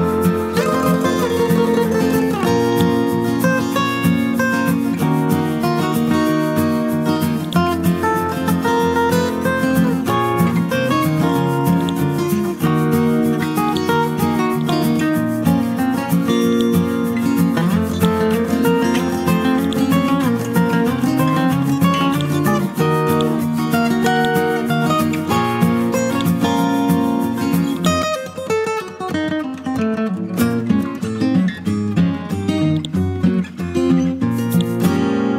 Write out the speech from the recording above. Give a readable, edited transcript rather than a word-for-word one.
(no speech)